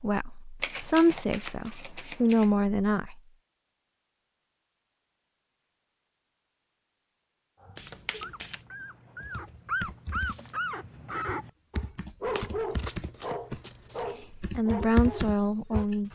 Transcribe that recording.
Well, some say so, who know more than I. And the brown soil only